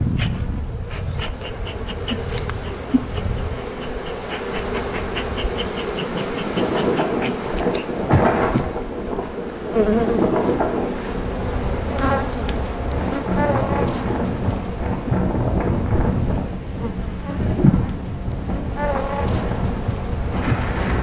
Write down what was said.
(no speech)